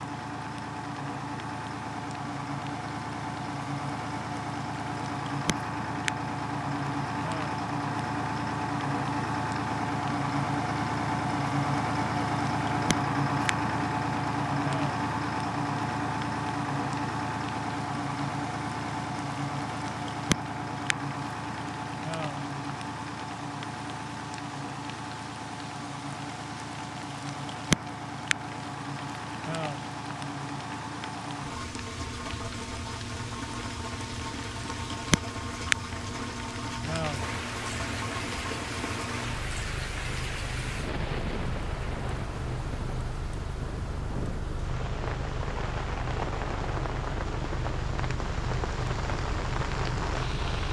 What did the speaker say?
(no speech)